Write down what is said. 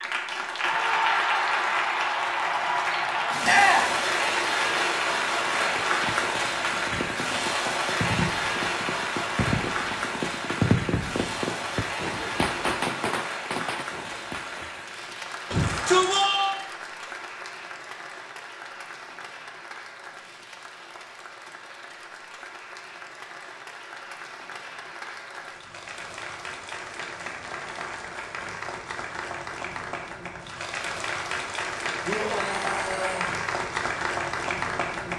(no speech)